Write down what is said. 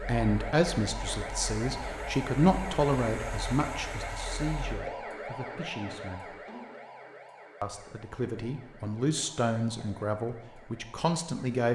and, as Mistress of the Seas, she could not tolerate as much as the seizure of a fishing smell. Past the declivity on loose stones and gravel, which constantly gave